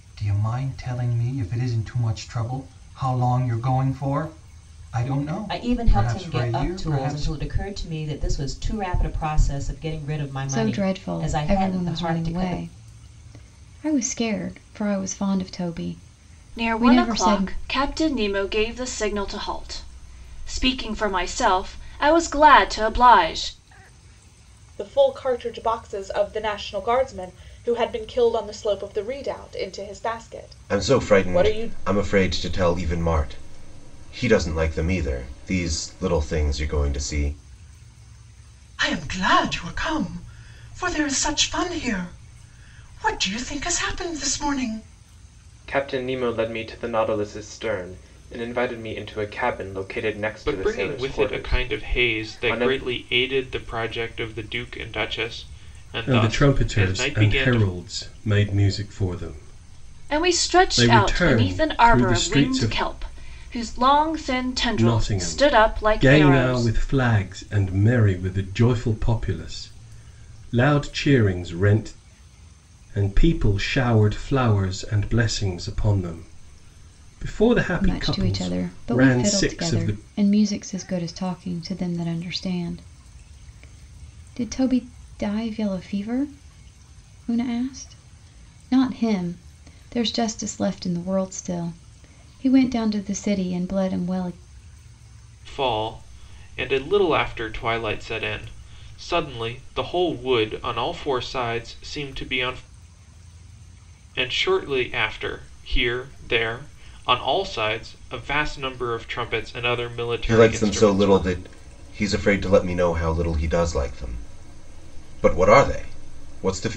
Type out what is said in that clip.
Do you mind telling me, if it isn't too much trouble, how long you're going for? I don't know. I even helped him get up tools until it occurred to me that this was too rapid a process of getting rid of my money. So dreadful. As I hadn't the heart to away. I was scared, for I was fond of Toby. Near 1 o'clock, Captain Nemo gave the signal to halt. Speaking for myself, I was glad to oblige. The full cartridge boxes of the National Guardsmen who had been killed on the slope of the redoubt into his basket. I'm so frightened. What are you? I'm afraid to tell even Mart. He doesn't like them either, these little things you're going to see. I am glad you are come, for there is such fun here. What do you think has happened this morning? Captain Nemo led me to the Nautilus's stern and invited me into a cabin located next to the sailor's quarters. But bringing with it a kind of haze that greatly aided the project of the Duke and Duchess, and thus, the trumpeters and heralds made music for them. And we stretched out beneath an arbor of ringed kelp, whose long, thin tendrils stood up like arrows. Gay now with flags and merry with a joyful populace. Loud cheerings rent, and people showered flowers and blessings upon them. Before the happy couples to each other, but ran we fiddled together, and music's as good as talking to them that understand. Did Toby die of yellow fever? Una asked. Not him. There's justice left in the world still. He went down to the city and bled him well. Fall, and a little after twilight set in. Suddenly, the whole wood on all 4 sides seemed to be on fire. And shortly after, here, there, on all sides, a vast number of trumpets and other military instruments. He likes them so little that he's afraid to let me know how little he does like them. But what are they? What's the